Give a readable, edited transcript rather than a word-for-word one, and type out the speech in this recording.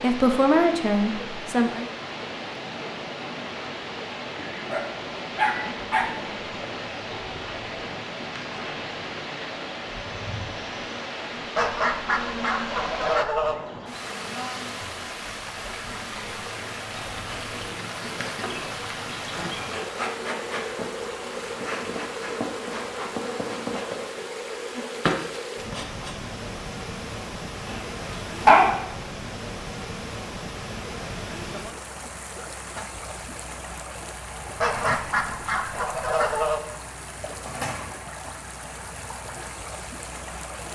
If before my return, someone